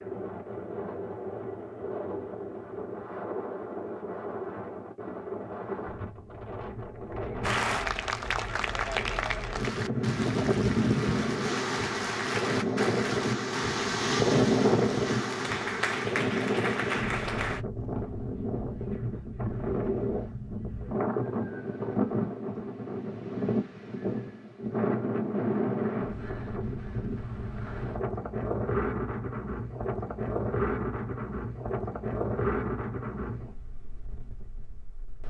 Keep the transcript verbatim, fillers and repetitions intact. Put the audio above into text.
(no speech)